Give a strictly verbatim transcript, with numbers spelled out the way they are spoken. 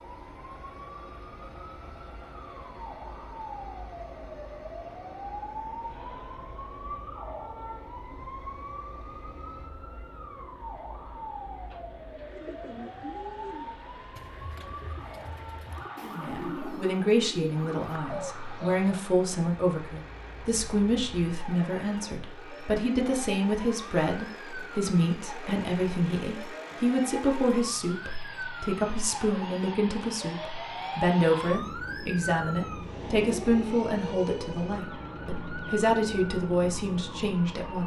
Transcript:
With ingratiating little eyes, wearing a full summer overcoat, the squeamish youth never answered, but he did the same with his bread, his meat, and everything he ate. He would sit before his soup, take up his spoon and look into the soup, bend over it, examine it, take a spoonful and hold it to the light. His attitude to the boy seemed changed at once.